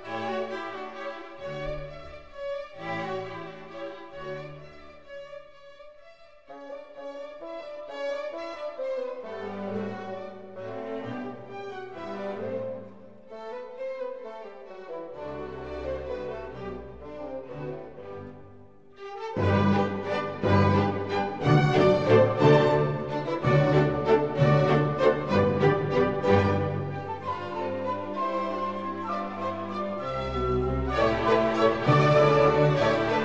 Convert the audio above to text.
(no speech)